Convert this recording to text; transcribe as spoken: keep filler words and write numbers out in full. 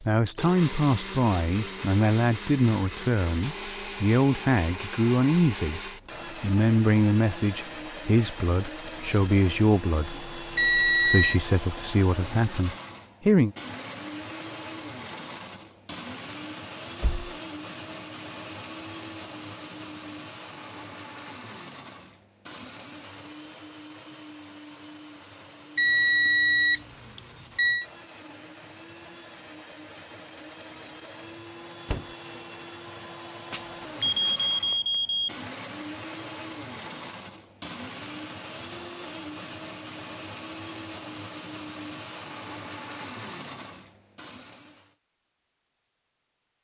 Now as time passed by and the lad did not return, the old hag grew uneasy, remembering the message, "His blood shall be as your blood." So she set off to see what had happened. Hearing